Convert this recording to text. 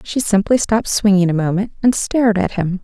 She simply stopped swinging a moment and stared at him.